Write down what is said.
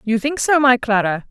You think so, my Clara?